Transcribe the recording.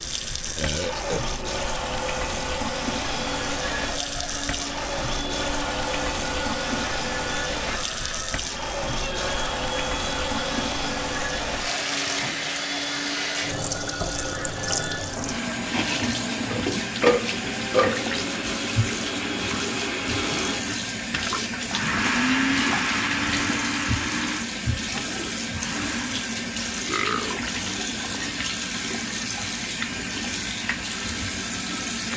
(no speech)